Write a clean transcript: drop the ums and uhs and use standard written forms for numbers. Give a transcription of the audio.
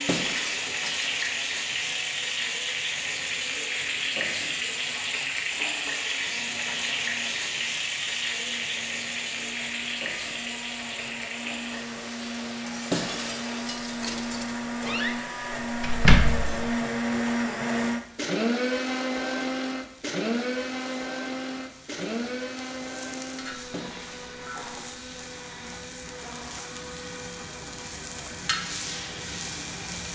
(no speech)